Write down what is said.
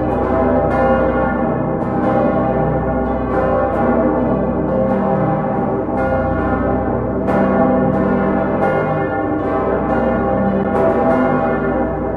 (no speech)